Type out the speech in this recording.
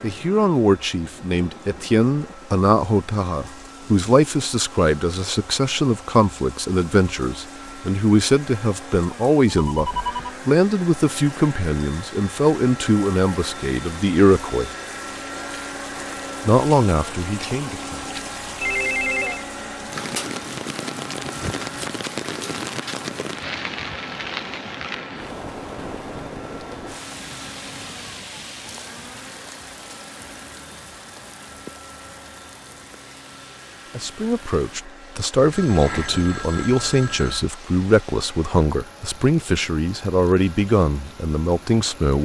The Huron war chief named Etienne Annahotaha, whose life is described as a succession of conflicts and adventures, and who is said to have been always in luck, landed with a few companions and fell into an ambuscade of the Iroquois. Not long after, he came to town. As spring approached, the starving multitude on Ile Saint-Joseph grew reckless with hunger. The spring fisheries had already begun, and the melting snow